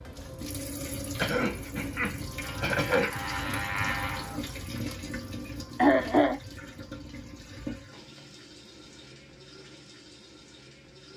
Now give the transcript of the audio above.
(no speech)